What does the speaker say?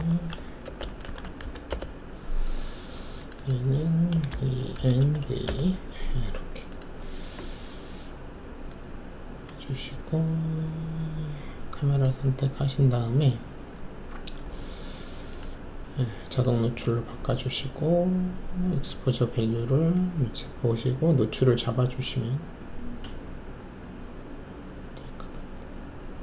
얘는 ENV 이렇게 주시고 카메라 선택하신 다음에 자동 노출로 바꿔주시고 익스포저 밸류를 보시고 노출을 잡아주시면